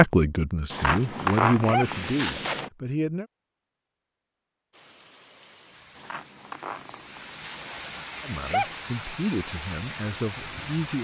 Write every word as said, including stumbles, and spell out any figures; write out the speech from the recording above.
exactly, goodness knew, what he wanted to do, but he had never competed to him as of easy